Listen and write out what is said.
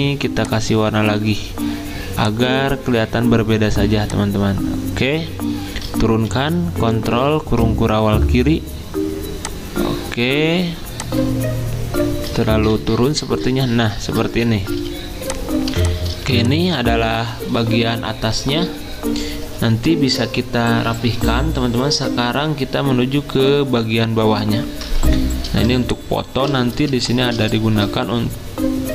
kita kasih warna lagi agar kelihatan berbeda saja teman-teman. Oke, turunkan kontrol kurung kurawal kiri. Oke, terlalu turun sepertinya. Nah, seperti ini. Oke, ini adalah bagian atasnya. Nanti bisa kita rapihkan teman-teman. Sekarang kita menuju ke bagian bawahnya. Nah, ini untuk foto nanti di sini ada digunakan untuk